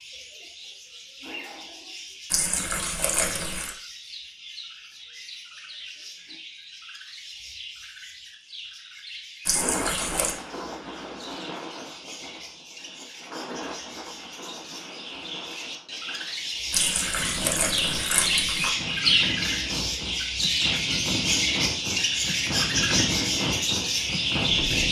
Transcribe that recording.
(no speech)